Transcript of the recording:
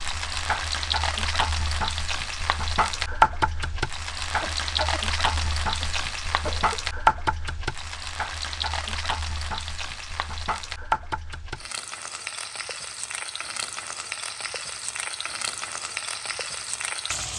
(no speech)